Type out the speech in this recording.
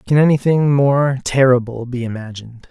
Can anything more terrible be imagined?